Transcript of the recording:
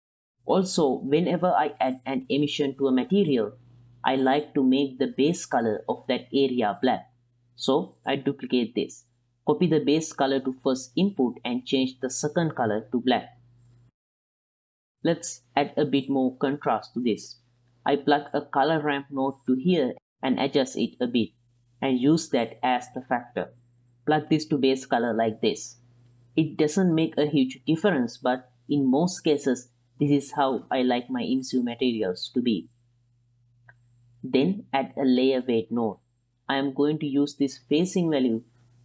Also, whenever I add an emission to a material, I like to make the base color of that area black. So I duplicate this. Copy the base color to first input and change the second color to black. Let's add a bit more contrast to this. I plug a color ramp node to here and adjust it a bit and use that as the factor. Plug this to base color like this. It doesn't make a huge difference, but in most cases, this is how I like my emissive materials to be. Then add a layer weight node. I am going to use this phasing value